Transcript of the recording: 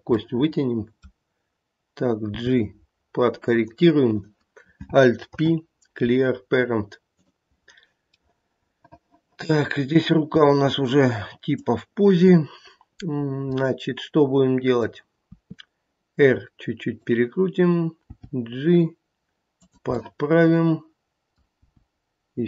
кость вытянем. Так, G подкорректируем. Alt-P, Clear Parent. Так, здесь рука у нас уже типа в позе. Значит, что будем делать? R чуть-чуть перекрутим. G подправим.